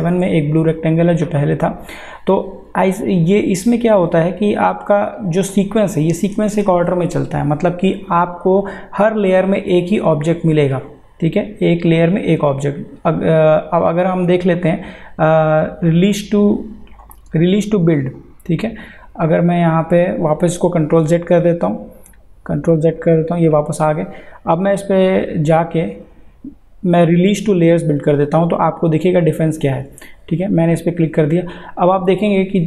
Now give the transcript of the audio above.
7 में एक blue rectangle है जो पहले था। तो ये इसमें क्या होता है कि आपका जो सीक्वेंस है, ये सीक्वेंस एक ऑर्डर में चलता है, मतलब कि आपको हर लेयर में एक ही ऑब्जेक्ट मिलेगा, ठीक है, एक लेयर में एक ऑब्जेक्ट। अब अगर हम देख लेते हैं रिलीज टू बिल्ड, ठीक है, अगर मैं यहाँ पे वापस इसको कंट्रोल Z कर देता हूँ, ये वापस आ गए। अब मैं इस पर जाके मैं रिलीज टू लेयर्स बिल्ड कर देता हूँ, तो आपको देखिएगा डिफरेंस क्या है, ठीक है। मैंने इस पर क्लिक कर दिया। अब आप देखेंगे कि